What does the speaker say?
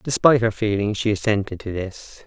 Despite her feelings, she assented to this.